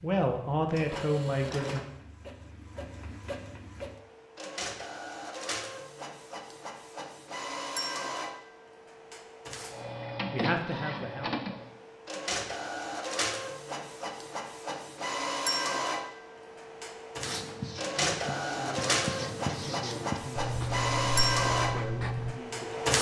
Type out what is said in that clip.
Well, are they at home, my goodness? We have to have the help.